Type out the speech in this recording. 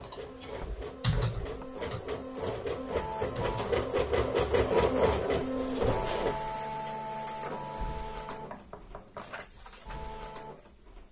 (no speech)